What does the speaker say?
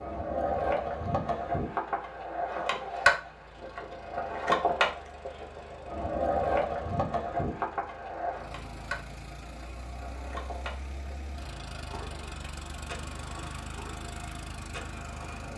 (no speech)